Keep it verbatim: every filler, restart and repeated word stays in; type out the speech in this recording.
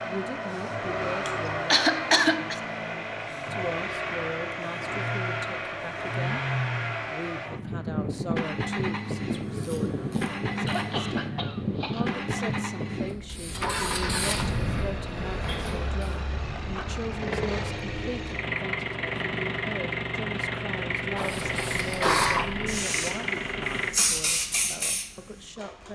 Would it make the world warmer? To us, Lord, Master, if you would take you back again. We have had our sorrow too since we saw you in Margaret said something she hardly knew what her throat and mouth was so dry, and the children's nurse completely prevented her from being heard. Johnny's cry was loud as his nose, and he knew not why he cried, poor little fellow. Margaret's sharp